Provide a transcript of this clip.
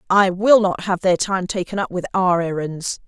I will not have their time taken up with our errands.